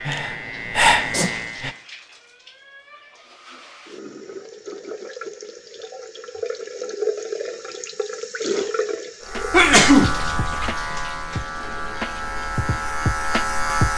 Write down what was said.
(no speech)